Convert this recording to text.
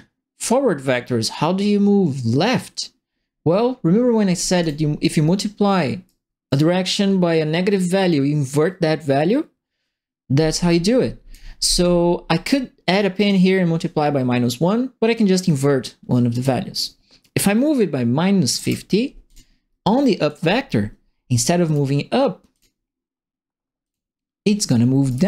Forward vectors, how do you move left? Well, remember when I said that if you multiply a direction by a negative value, you invert that value? That's how you do it. So I could add a pen here and multiply by -1, but I can just invert one of the values. If I move it by -50 on the up vector, instead of moving up, it's going to move down.